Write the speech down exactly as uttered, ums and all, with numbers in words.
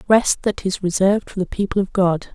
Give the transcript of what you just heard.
rest that is reserved for the people of God.